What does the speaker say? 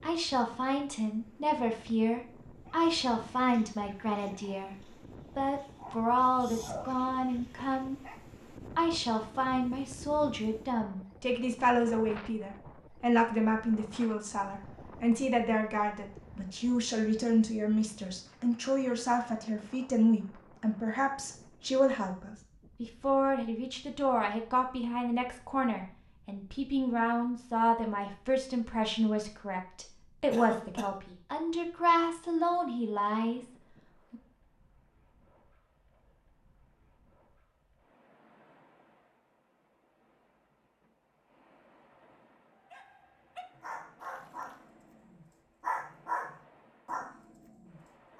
I shall find him, never fear. I shall find my grenadier. But for all that's gone and come, I shall find my soldier dumb. Take these fellows away, Peter, and lock them up in the fuel cellar, and see that they are guarded. But you shall return to your mistress, and throw yourself at her feet and weep, and perhaps she will help us. Before I had reached the door, I had got behind the next corner, and peeping round, saw that my first impression was correct. It was the Kelpie. Under grass alone he lies.